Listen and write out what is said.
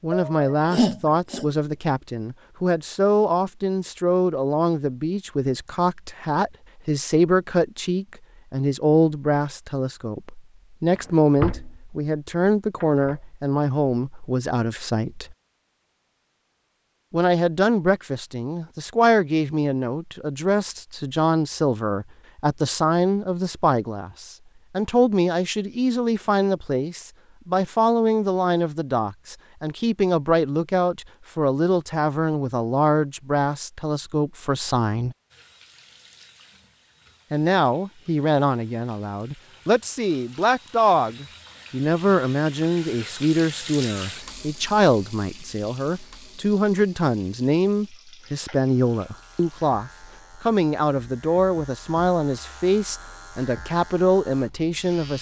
One of my last thoughts was of the captain, who had so often strode along the beach with his cocked hat, his saber-cut cheek, and his old brass telescope. Next moment we had turned the corner and my home was out of sight. When I had done breakfasting, the squire gave me a note addressed to John Silver at the sign of the Spyglass, and told me I should easily find the place by following the line of the docks and keeping a bright lookout for a little tavern with a large brass telescope for sign. And now, he ran on again aloud, let's see, Black Dog. You never imagined a sweeter schooner. A child might sail her. 200 tons. Name, Hispaniola. Blue cloth. Coming out of the door with a smile on his face and a capital imitation of a